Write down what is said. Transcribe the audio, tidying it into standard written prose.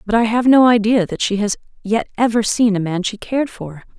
but I have no idea that she has yet ever seen a man she cared for.